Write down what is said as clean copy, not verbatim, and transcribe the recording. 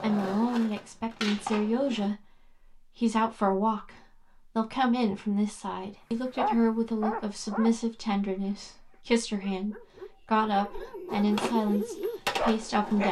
I'm alone and expecting Seryozha. He's out for a walk. They'll come in from this side. He looked at her with a look of submissive tenderness, kissed her hand, got up, and in silence paced up and down.